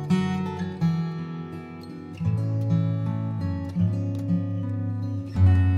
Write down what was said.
(no speech)